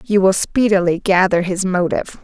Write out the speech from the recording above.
You will speedily gather his motive.